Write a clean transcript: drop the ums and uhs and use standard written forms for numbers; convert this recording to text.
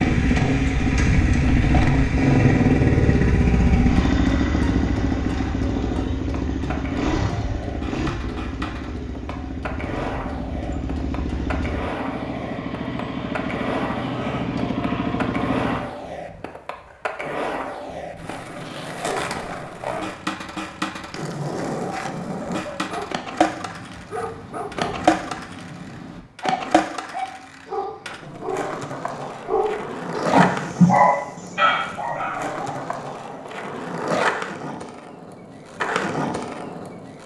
(no speech)